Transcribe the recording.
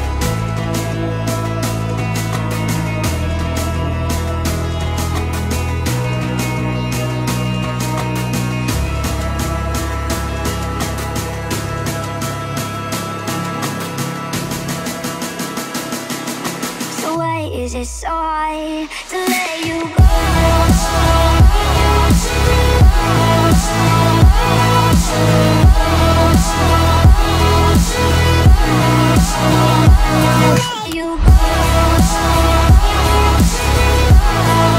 Is it so hard to let you go?